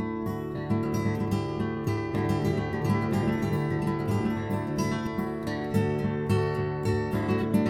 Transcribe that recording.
(no speech)